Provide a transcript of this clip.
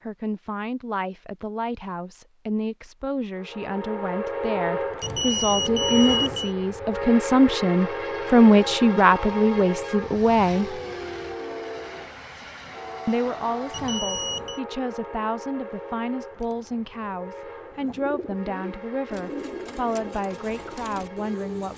her confined life at the lighthouse and the exposure she underwent there resulted in the disease of consumption, from which she rapidly wasted away. They were all assembled. He chose 1,000 of the finest bulls and cows, and drove them down to the river, followed by a great crowd wondering what